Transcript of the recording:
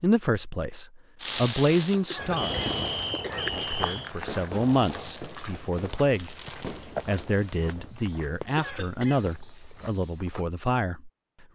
In the first place, a blazing star appeared for several months before the plague, as there did the year after another, a little before the fire.